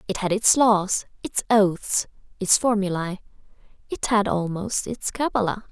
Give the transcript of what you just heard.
It had its laws, its oaths, its formulae. It had almost its Kabbalah.